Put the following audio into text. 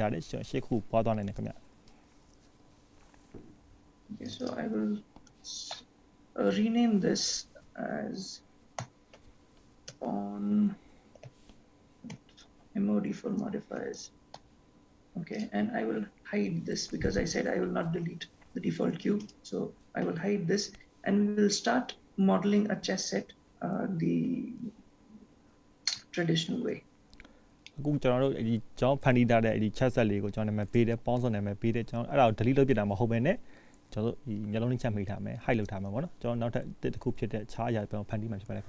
ရတယ်ရှေ့ခုပွားသွားနိုင်တယ်ခင်ဗျ Okay, so I will rename this as on MOD for modifiers. Okay, and I will hide this because I said I will not delete the default cube, so I will hide this and we will start modeling a chess set the traditional way. အခုကျွန်တော်တို့ဒီကျွန်တော်ဖန်တီးထားတဲ့ဒီ chat set လေးကိုကျွန်တော်နာမည်ပေးတယ်ပေါင်းစုံနာမည်ပေးတယ်ကျွန်တော်အဲ့ဒါကို delete လုပ်ပြတာမဟုတ်ဘဲနဲ့ကျွန်တော်တို့ဒီမျက်လုံးလေးချက်မိထားမယ် hide လုပ်ထားမှာပေါ့နော်ကျွန်တော်နောက်ထပ်တစ်ခုဖြစ်တဲ့ခြားအရာပြန်ဖန်တီးမှဖြစ်ပါတယ်